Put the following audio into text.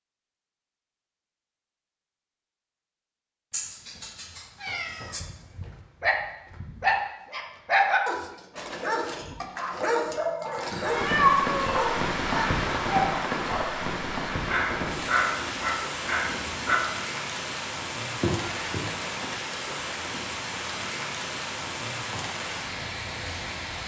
(no speech)